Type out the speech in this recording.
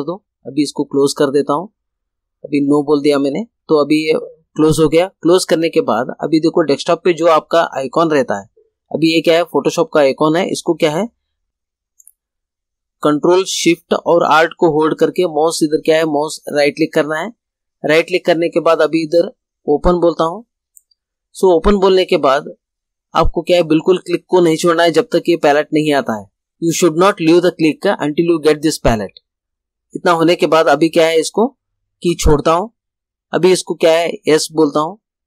दो। अभी इसको क्लोज कर देता हूँ। अभी नो बोल दिया मैंने, तो अभी ये क्लोज हो गया। क्लोज करने के बाद अभी देखो डेस्कटॉप पे जो आपका आइकॉन रहता है, अभी ये क्या है, फोटोशॉप का आइकॉन है। इसको क्या है, कंट्रोल शिफ्ट और आल्ट को होल्ड करके माउस इधर क्या है, माउस राइट क्लिक करना है। राइट क्लिक करने के बाद अभी इधर ओपन बोलता हूँ। सो ओपन बोलने के बाद आपको क्या है, बिल्कुल क्लिक को नहीं छोड़ना है जब तक ये पैलेट नहीं आता है। You should not leave the click until you get this palette. इतना होने के बाद अभी क्या है, इसको की छोड़ता हूं। अभी इसको क्या है, यस बोलता हूं।